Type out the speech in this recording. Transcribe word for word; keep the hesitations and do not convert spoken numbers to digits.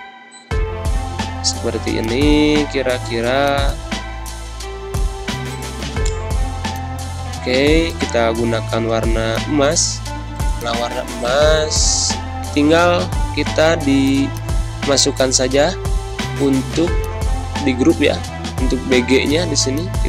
Seperti ini kira-kira. Oke, kita gunakan warna emas. Nah, warna emas tinggal kita dimasukkan saja untuk di grup ya. Untuk B G-nya di sini